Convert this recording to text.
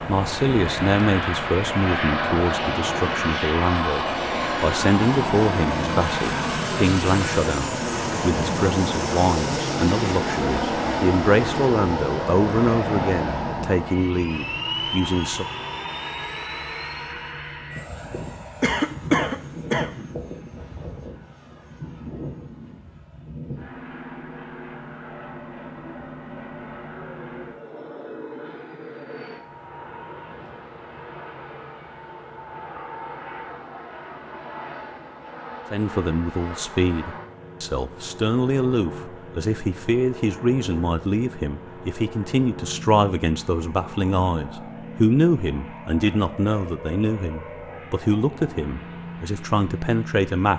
Marsilius now made his first movement towards the destruction of Orlando by sending before him his vassal, King Blanchardin, with his presents of wines and other luxuries. He embraced Orlando over and over again, taking leave, using send for them with all speed, sternly aloof, as if he feared his reason might leave him if he continued to strive against those baffling eyes, who knew him and did not know that they knew him, but who looked at him as if trying to penetrate a mask